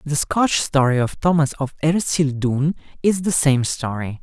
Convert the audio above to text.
The Scotch story of Thomas of Ercildoune is the same story.